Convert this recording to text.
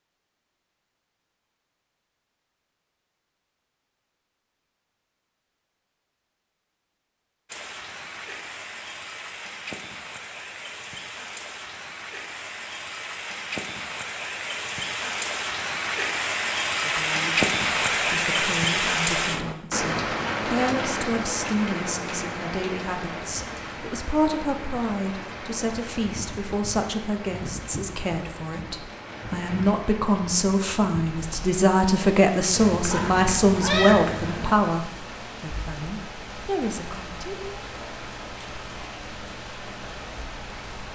Alice taught students these in her daily habits. It was part of her pride to set a feast before such of her guests as cared for it. "I am not become so fine as to desire to forget the source of my son's wealth and power," said Fanny. "There is a cottage."